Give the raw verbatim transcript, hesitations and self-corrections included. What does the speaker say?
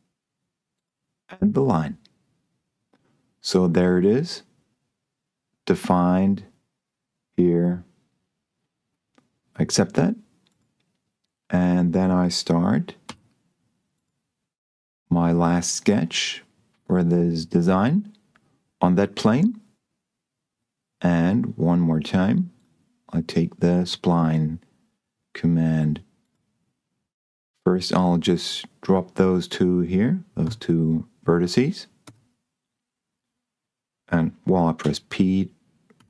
and the line. So there it is, defined here. I accept that. And then I start my last sketch for this design on that plane. And one more time, I take the spline command. First, I'll just drop those two here, those two vertices. And while I press P